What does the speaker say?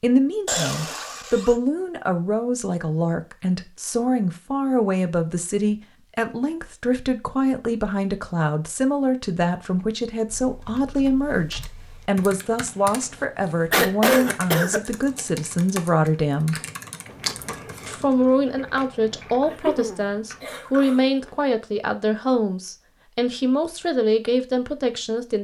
In the meantime, the balloon arose like a lark, and, soaring far away above the city, at length drifted quietly behind a cloud similar to that from which it had so oddly emerged, and was thus lost forever to the wondering eyes of the good citizens of Rotterdam. From ruin and outrage all Protestants, who remained quietly at their homes, and he most readily gave them protection till